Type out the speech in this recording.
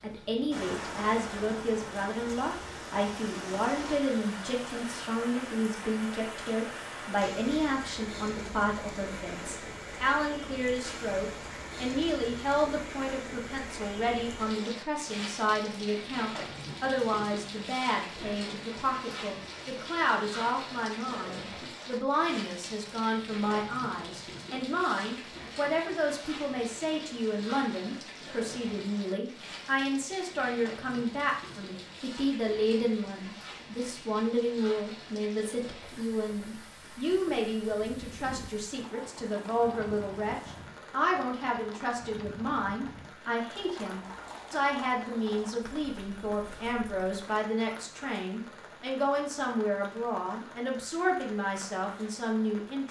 At any rate, as Dorothea's brother-in-law, I feel warranted in objecting strongly to his being kept here by any action on the part of her friends. Alan cleared his throat, and Neelie held the point of her pencil ready on the depressing side of the account. Otherwise, the bad page of the pocketbook. The cloud is off my mind. The blindness has gone from my eyes. And mind, whatever those people may say to you in London, proceeded Neelie, I insist on your coming back for me. Pity the laden one. This wandering world may visit you and me. You may be willing to trust your secrets to the vulgar little wretch. I won't have him trusted with mine. I hate him. I had the means of leaving Thorpe Ambrose by the next train and going somewhere abroad and absorbing myself in some new interest.